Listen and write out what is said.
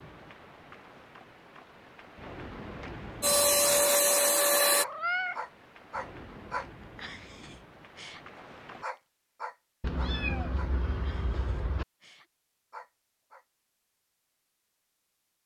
(no speech)